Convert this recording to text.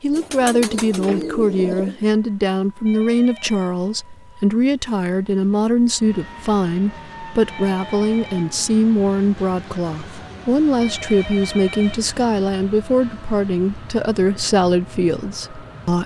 He looked rather to be an old courtier handed down from the reign of Charles, and reattired in a modern suit of fine, but raveling and seam-worn broadcloth. One last trip he was making to Skyland before departing to other salad fields.